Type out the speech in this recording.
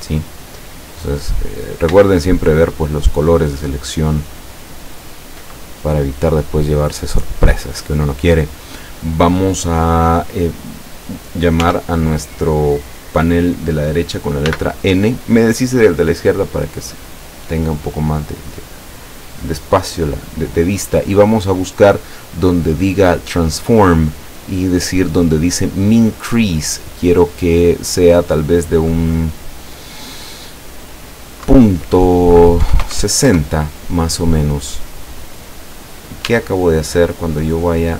¿sí? Entonces, recuerden siempre ver pues los colores de selección para evitar después llevarse sorpresas que uno no quiere. Vamos a llamar a nuestro panel de la derecha con la letra N. Me deshice del de la izquierda para que se tenga un poco más de espacio de vista, y vamos a buscar donde diga transform y decir donde dice increase. Quiero que sea tal vez de un .60 más o menos. ¿Qué acabo de hacer? Cuando yo vaya